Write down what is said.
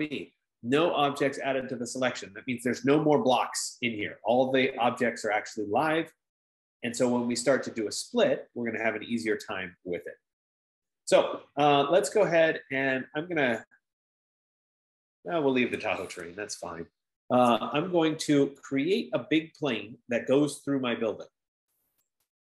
me. No objects added to the selection. That means there's no more blocks in here. All the objects are actually live. And so when we start to do a split, we're going to have an easier time with it. So let's go ahead and we'll leave the Tahoe terrain. That's fine. I'm going to create a big plane that goes through my building.